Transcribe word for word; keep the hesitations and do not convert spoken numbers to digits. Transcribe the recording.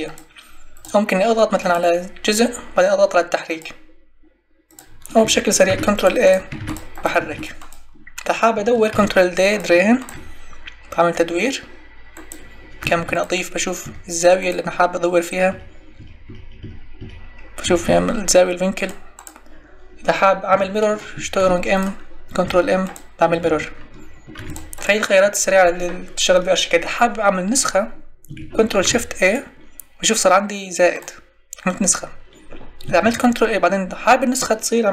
ممكن اني اضغط مثلا على جزء بعدين اضغط على التحريك، او بشكل سريع كنترول اي بحرك. اذا حابب ادور كنترول دي درين بعمل تدوير. كان ممكن اضيف بشوف الزاوية اللي انا حابب ادور فيها، بشوف فيها الزاوية الفينكل. اذا حابب اعمل ميرور شتورنج ام كنترول ام بعمل ميرور. فهي الخيارات السريعة اللي تشتغل بها الشركات. اذا حابب اعمل نسخة كنترول شيفت اي بشوف صار عندي زائد عملت نسخة. اذا عملت كنترول اي بعدين حابب النسخة تصير